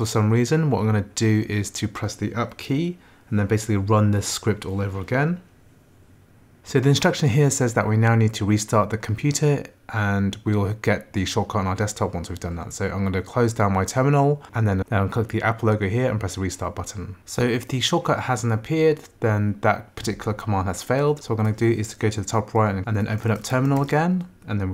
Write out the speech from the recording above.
for some reason, what I'm going to do is to press the up key and then basically run this script all over again. So the instruction here says that we now need to restart the computer, and we will get the shortcut on our desktop once we've done that. So I'm going to close down my terminal and then click the Apple logo here and press the restart button. So if the shortcut hasn't appeared, then that particular command has failed. So what we're going to do is to go to the top right and then open up terminal again, and then